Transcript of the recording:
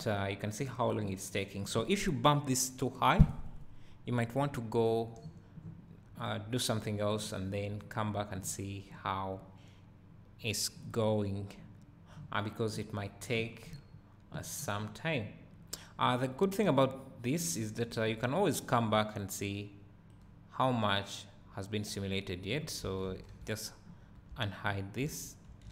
you can see how long it's taking. So if you bump this too high, you might want to go do something else and then come back and see how it's going, because it might take some time. The good thing about this is that you can always come back and see how much has been simulated yet. So just unhide this